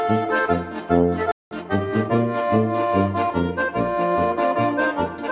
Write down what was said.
(no speech)